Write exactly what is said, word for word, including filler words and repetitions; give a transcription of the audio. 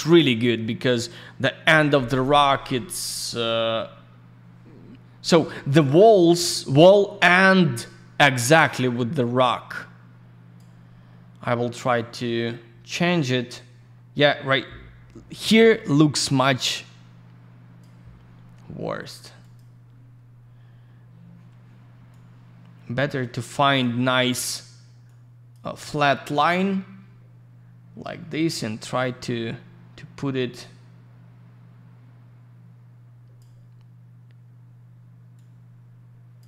really good because the end of the rock, it's uh, so the walls wall end exactly with the rock. I will try to change it. Yeah, right here looks much worse. Better to find nice uh, flat line like this and try to to put it